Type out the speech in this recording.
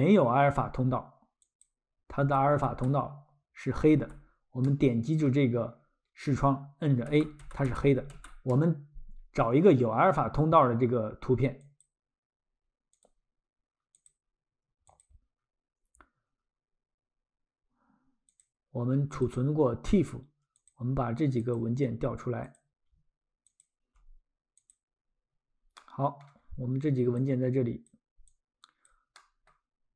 没有阿尔法通道，它的阿尔法通道是黑的。我们点击住这个视窗，摁着 A， 它是黑的。我们找一个有阿尔法通道的这个图片，我们储存过 TIFF， 我们把这几个文件调出来。好，我们这几个文件在这里。